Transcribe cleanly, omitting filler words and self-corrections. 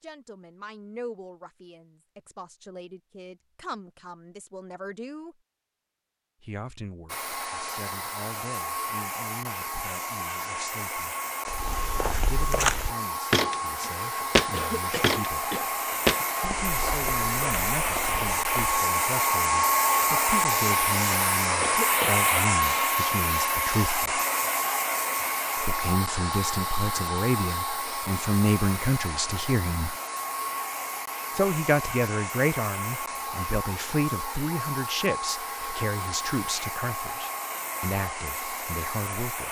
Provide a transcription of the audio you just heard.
Gentlemen, my noble ruffians, expostulated Kidd. Come, this will never do. He often worked 7 all day, being all night without eating or sleeping. Give it a little kindness, you say? No, you must keep it. Sometimes so well-known methods have been truthful and trustworthy, but people gave him the name of Al-Amin, which means the truthful. They came from distant parts of Arabia and from neighboring countries to hear him. So he got together a great army and built a fleet of 300 ships to carry his troops to Carthage, an active and a hard worker.